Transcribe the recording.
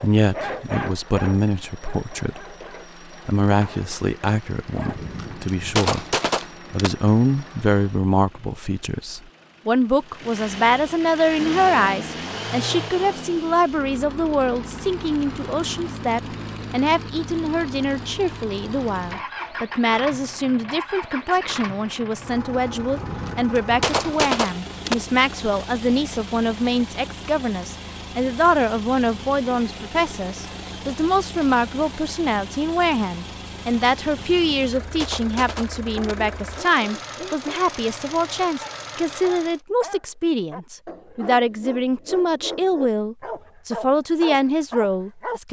and yet it was but a miniature portrait, a miraculously accurate one, to be sure, of his own very remarkable features. One book was as bad as another in her eyes, and she could have seen the libraries of the world sinking into ocean's depth and have eaten her dinner cheerfully the while. But matters assumed a different complexion when she was sent to Edgewood and Rebecca to Wareham. Miss Maxwell, as the niece of one of Maine's ex-governors and the daughter of one of Boydon's professors, was the most remarkable personality in Wareham, and that her few years of teaching happened to be in Rebecca's time was the happiest of all chances. Considered it most expedient, without exhibiting too much ill will, to follow to the end his role as